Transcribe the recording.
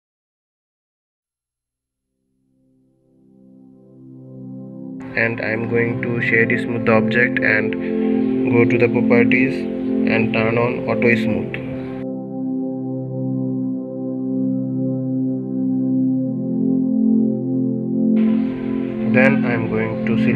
And I'm going to shade smooth the object and go to the properties and turn on auto smooth. Then I'm going to